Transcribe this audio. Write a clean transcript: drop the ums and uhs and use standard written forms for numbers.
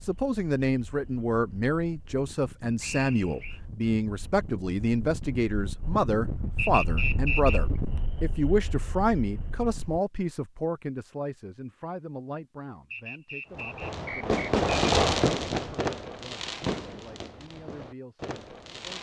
Supposing the names written were Mary, Joseph, and Samuel, being respectively the investigator's mother, father, and brother. If you wish to fry meat, cut a small piece of pork into slices and fry them a light brown. Then take them up like any other veal sandwich.